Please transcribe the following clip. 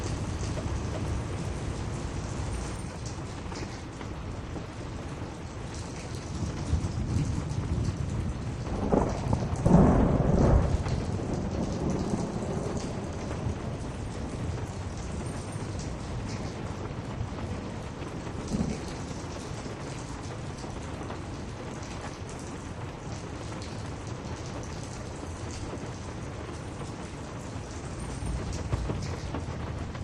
(no speech)